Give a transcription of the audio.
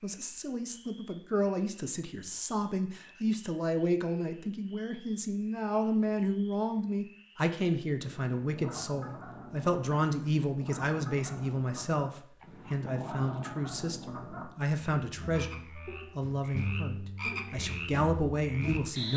It was a silly slip of a girl. I used to sit here sobbing. I used to lie awake all night thinking, where is he now, the man who wronged me? I came here to find a wicked soul. I felt drawn to evil because I was base and evil myself, and I've found a true sister. I have found a treasure, a loving heart. I shall gallop away and you will see no